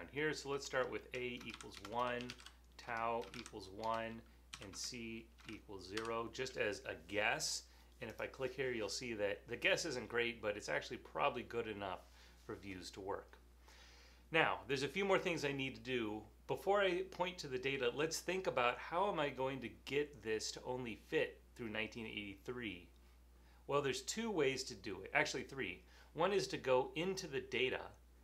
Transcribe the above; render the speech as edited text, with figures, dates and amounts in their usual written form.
here. So let's start with A equals 1, tau equals 1, and C equals 0, just as a guess. And if I click here, you'll see that the guess isn't great, but it's actually probably good enough for views to work. Now, there's a few more things I need to do. Before I point to the data, let's think about how am I going to get this to only fit through 1983. Well, there's two ways to do it, actually three. One is to go into the data